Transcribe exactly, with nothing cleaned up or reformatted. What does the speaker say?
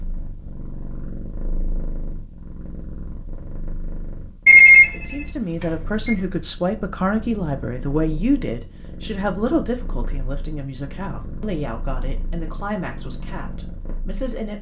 It seems to me that a person who could swipe a Carnegie library the way you did should have little difficulty in lifting a musicale. Liao got it, and the climax was capped. Missus Innet